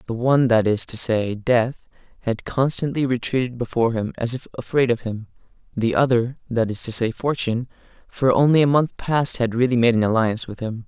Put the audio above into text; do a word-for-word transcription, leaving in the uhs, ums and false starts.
The one, that is to say, Death, had constantly retreated before him as if afraid of him. The other, that is to say, Fortune, for only a month past had really made an alliance with him.